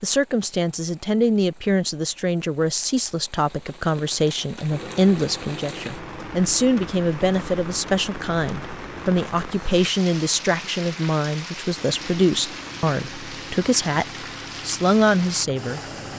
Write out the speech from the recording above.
The circumstances attending the appearance of the stranger were a ceaseless topic of conversation and of endless conjecture, and soon became a benefit of a special kind, from the occupation and distraction of mind which was thus produced. Bernard took his hat, slung on his sabre,